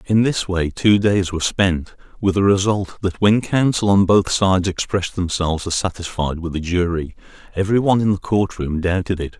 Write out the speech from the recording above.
In this way 2 days were spent, with the result that when counsel on both sides expressed themselves as satisfied with the jury, everyone in the courtroom doubted it.